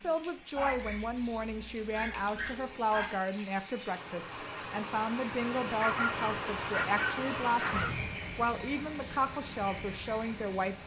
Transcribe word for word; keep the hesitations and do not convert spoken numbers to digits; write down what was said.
filled with joy when one morning she ran out to her flower garden after breakfast and found the dingle bells and cowslips were actually blossoming, while even the cockle shells were showing their white